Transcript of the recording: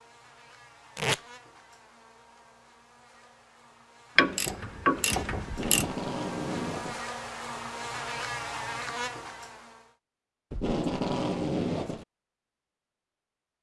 (no speech)